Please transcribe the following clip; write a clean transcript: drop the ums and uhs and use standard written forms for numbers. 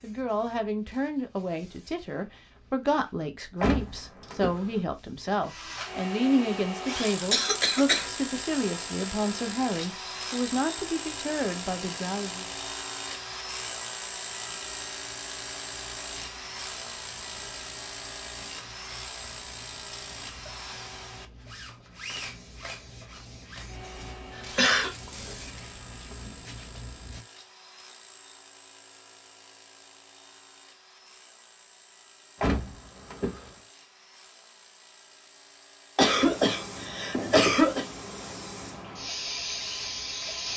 The girl, having turned away to titter, forgot Lake's grapes, so he helped himself, and leaning against the table, looked superciliously upon Sir Harry, who was not to be deterred by the drowsy.